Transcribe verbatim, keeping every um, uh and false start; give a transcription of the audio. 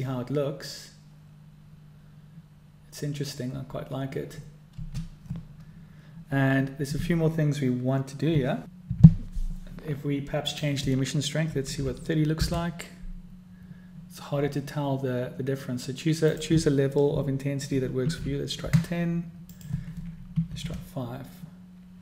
how it looks. It's interesting, I quite like it. And there's a few more things we want to do here. If we perhaps change the emission strength, let's see what thirty looks like. It's harder to tell the, the difference. So choose a, choose a level of intensity that works for you. Let's try ten. Let's try five.